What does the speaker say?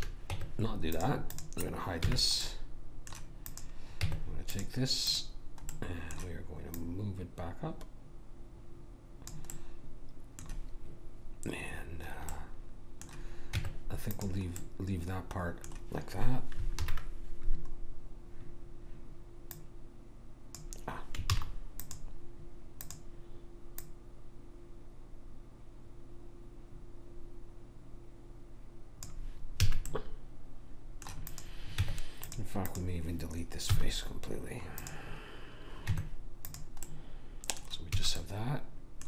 not do that. We're going to hide this. I'm going to take this and we are going to move it back up. And I think we'll leave that part like that. In fact, we may even delete this face completely. So we just have that.